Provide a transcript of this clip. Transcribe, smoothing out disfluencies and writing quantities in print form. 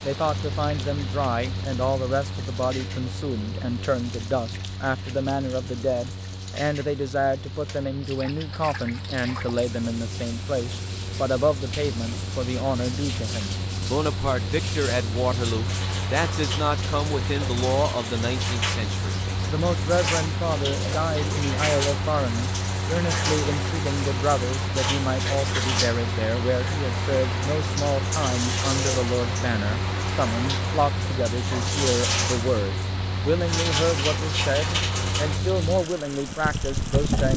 They thought to find them dry, and all the rest of the body consumed and turned to dust, after the manner of the dead, and they desired to put them into a new coffin, and to lay them in the same place, but above the pavement, for the honor due to him. Bonaparte victor at Waterloo. That does not come within the law of the 19th century. The most reverend father died in the Isle of Farne, earnestly entreating the brothers that he might also be buried there, where he had served no small time under the Lord's banner. Commons flocked together to hear the word, willingly heard what was said, and still more willingly practised those things